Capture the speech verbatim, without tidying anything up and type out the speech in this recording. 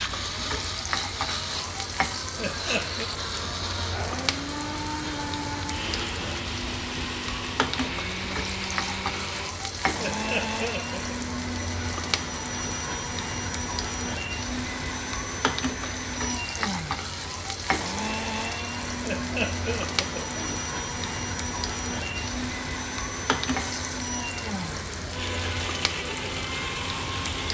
(no speech)